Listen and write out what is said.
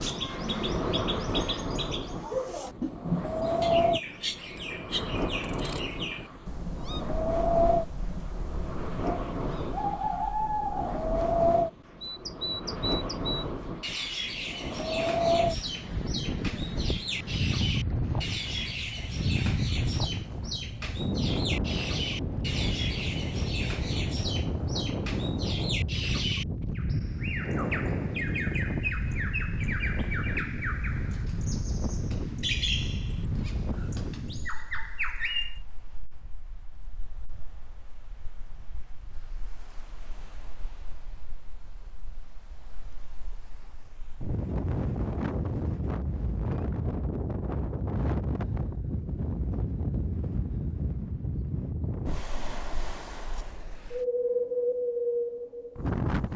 (no speech)